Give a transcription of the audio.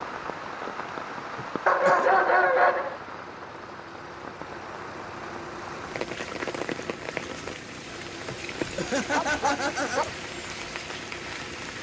(no speech)